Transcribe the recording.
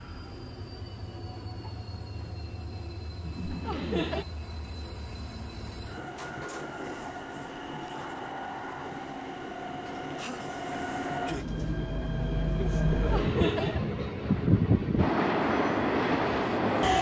(no speech)